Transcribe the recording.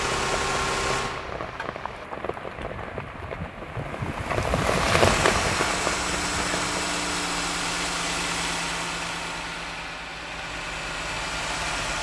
(no speech)